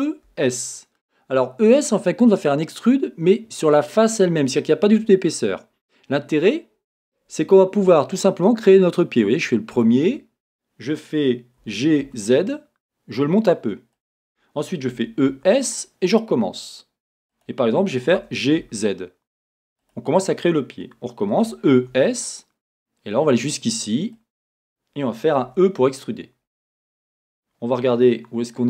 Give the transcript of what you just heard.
ES. Alors ES, en fin de compte, va faire un extrude, mais sur la face elle-même, c'est-à-dire qu'il n'y a pas du tout d'épaisseur. L'intérêt, c'est qu'on va pouvoir tout simplement créer notre pied. Vous voyez, je fais le premier, je fais GZ, je le monte un peu. Ensuite, je fais ES et je recommence. Et par exemple, je vais faire GZ. On commence à créer le pied. On recommence, ES, et là on va aller jusqu'ici, et on va faire un E pour extruder. On va regarder où est-ce qu'on est.